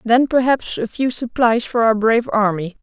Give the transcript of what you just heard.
Then perhaps a few supplies for our brave army.